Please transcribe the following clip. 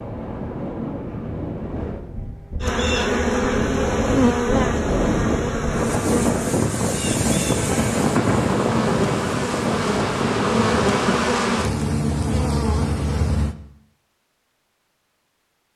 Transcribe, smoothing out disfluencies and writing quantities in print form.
(no speech)